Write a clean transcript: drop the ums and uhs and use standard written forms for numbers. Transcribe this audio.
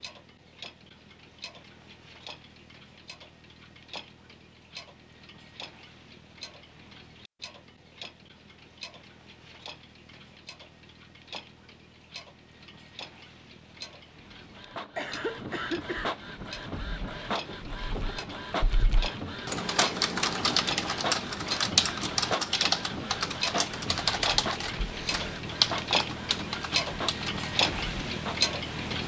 (no speech)